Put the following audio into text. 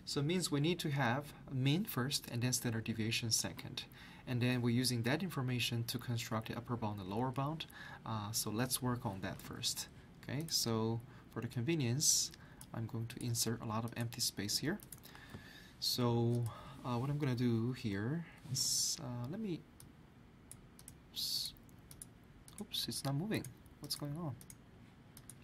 So it means we need to have mean first and then standard deviation second. And then we're using that information to construct the upper bound and lower bound. So let's work on that first. Okay, so for the convenience, I'm going to insert a lot of empty space here. So what I'm going to do here is, oops, it's not moving. What's going on?